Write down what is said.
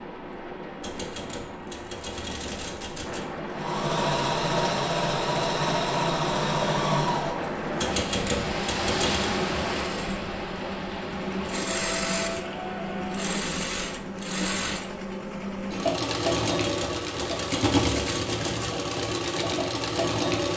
(no speech)